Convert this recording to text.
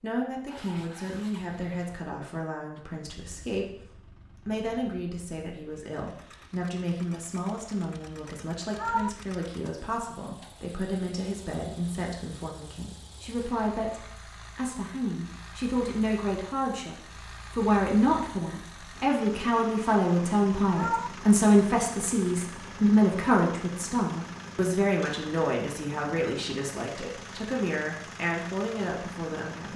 Knowing that the king would certainly have their heads cut off for allowing the prince to escape, they then agreed to say that he was ill, and after making the smallest among them look as much like Prince Curlicue as possible, they put him into his bed and set to inform the king. She replied that, as for hanging, she thought it no great hardship, for were it not for that, every cowardly fellow would turn pirate, and so infest the seas, and men of courage would starve. He was very much annoyed to see how greatly she disliked it, took a mirror, and holding it up before the unhappy